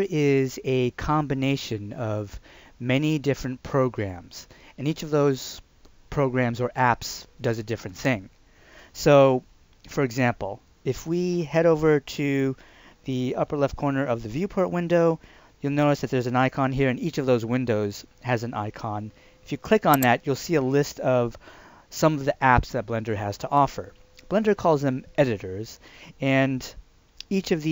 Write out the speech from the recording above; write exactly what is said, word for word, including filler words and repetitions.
is a combination of many different programs, and each of those programs or apps does a different thing. So, for example, if we head over to the upper left corner of the viewport window, you'll notice that there's an icon here, and each of those windows has an icon. If you click on that, you'll see a list of some of the apps that Blender has to offer. Blender calls them editors, and each of these